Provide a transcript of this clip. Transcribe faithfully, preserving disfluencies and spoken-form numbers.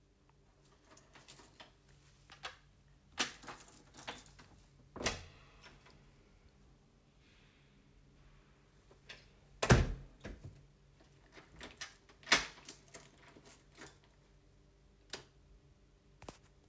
(no speech)